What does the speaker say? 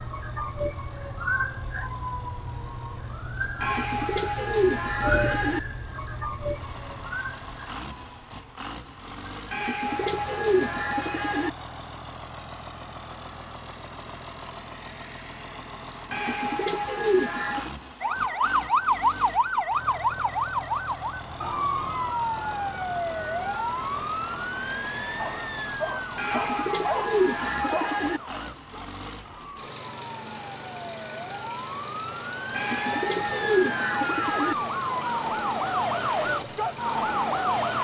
(no speech)